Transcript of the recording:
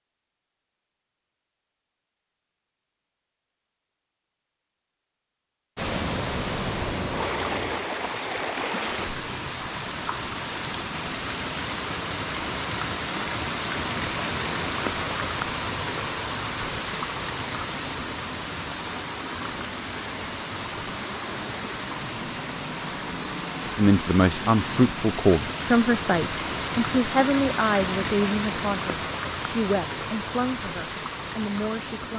Into the most unfruitful corn. From her sight, and two heavenly eyes were gazing upon her. She wept and clung to her, and the more she clung,